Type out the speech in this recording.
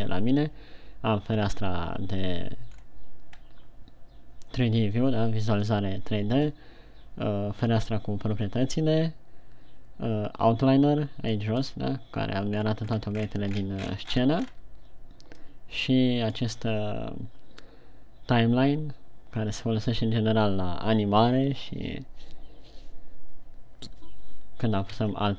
la mine. Am fereastra de 3D View, da? Vizualizare 3D, fereastra cu proprietățile, outliner aici jos, da? Care mi arată toate obiectele din scenă, și acest timeline care se folosește în general la animare și când apăsăm Alt